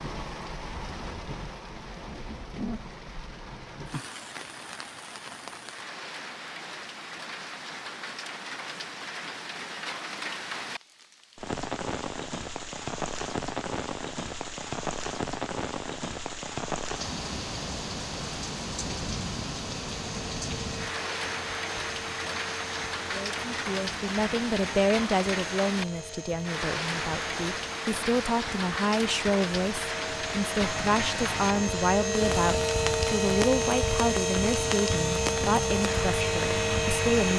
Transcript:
With nothing but a barren desert of loneliness to denunciate him without food, he still talked in a high, shrill voice, and still thrashed his arms wildly about, till the little white powder the nurse gave him got in his breastplate, to stay